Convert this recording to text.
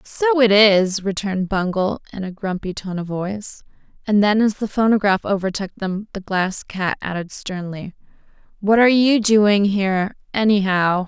"So it is," returned Bungle in a grumpy tone of voice. And then as the phonograph overtook them, the glass cat added sternly, "What are you doing here, anyhow?"